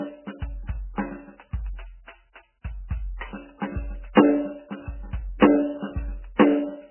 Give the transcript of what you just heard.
(no speech)